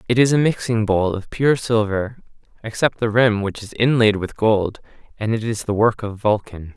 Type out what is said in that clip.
It is a mixing bowl of pure silver, except the rim, which is inlaid with gold, and it is the work of Vulcan.